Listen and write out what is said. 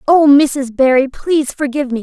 Oh, Mrs. Barry, please forgive me.